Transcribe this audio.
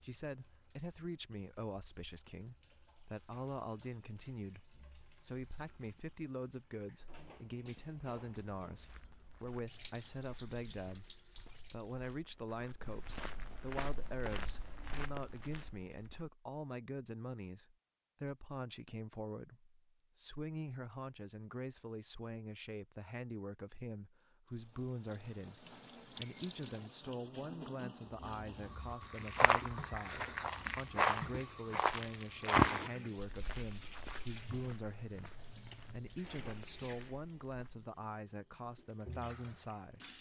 She said, "It hath reached me, O auspicious king, that Ala al Din continued, so he packed me 50 loads of goods, and gave me 10,000 dinars, wherewith I set out for Baghdad. But when I reached the Lion's Copse, the wild Arabs came out against me and took all my goods and monies." Thereupon she came forward, swinging her haunches and gracefully swaying a shape the handiwork of him whose boons are hidden, and each of them stole one glance of the eyes that cost them 1,000 sighs. Haunches and gracefully swaying a shape the handiwork of him whose boons are hidden, and each of them stole one glance of the eyes that cost them 1,000 sighs.